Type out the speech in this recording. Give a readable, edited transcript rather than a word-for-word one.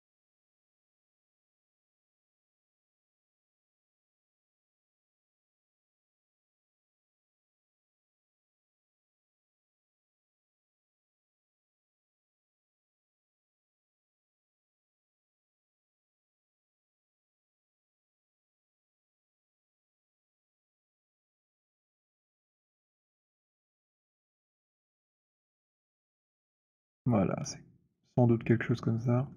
Voilà, c'est sans doute quelque chose comme ça.